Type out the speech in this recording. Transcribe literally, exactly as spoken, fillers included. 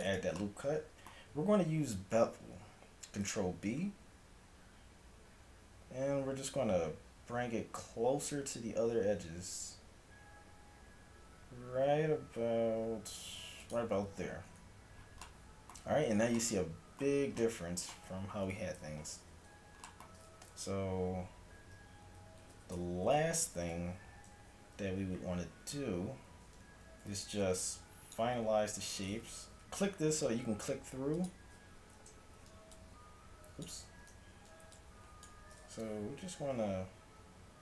add that loop cut. We're going to use bevel. Control B. And we're just going to bring it closer to the other edges. Right about, right about there. Alright, and now you see a big difference from how we had things. So the last thing that we would want to do is just finalize the shapes. Click this so you can click through. Oops. So we just want to